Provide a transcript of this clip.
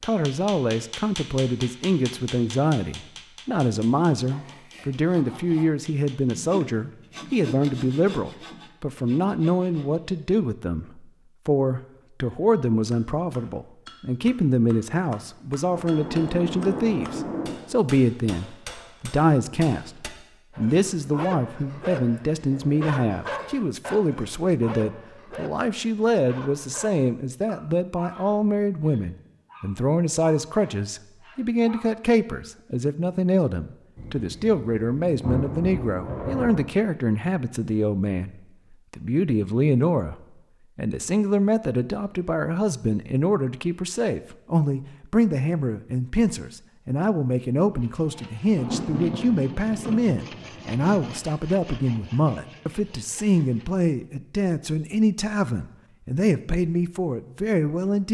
Tautarzales contemplated his ingots with anxiety, not as a miser, for during the few years he had been a soldier, he had learned to be liberal, but from not knowing what to do with them. For to hoard them was unprofitable, and keeping them in his house was offering a temptation to thieves. So be it then. The die is cast, and this is the wife whom heaven destines me to have. She was fully persuaded that the life she led was the same as that led by all married women, and throwing aside his crutches, he began to cut capers as if nothing ailed him. To the still greater amazement of the Negro, he learned the character and habits of the old man, the beauty of Leonora, and the singular method adopted by her husband in order to keep her safe. "Only bring the hammer and pincers, and I will make an opening close to the hinge through which you may pass them in, and I will stop it up again with mud, fit to sing and play at dance or in any tavern, and they have paid me for it very well indeed."